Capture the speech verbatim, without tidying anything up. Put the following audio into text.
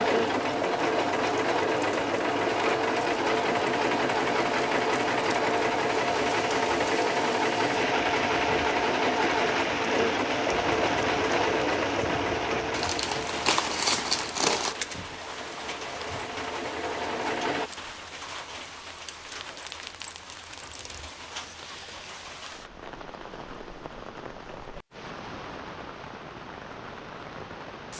(no speech)